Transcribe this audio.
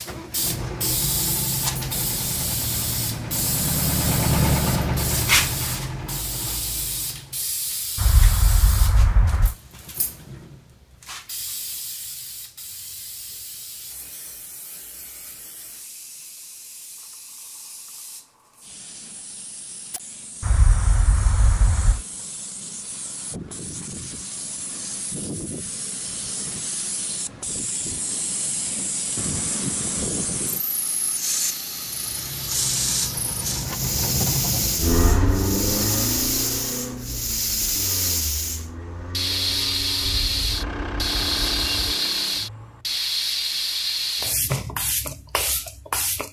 (no speech)